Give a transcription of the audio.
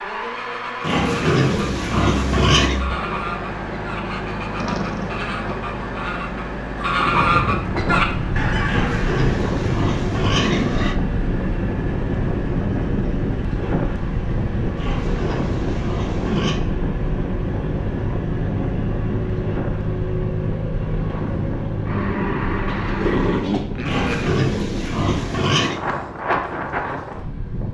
(no speech)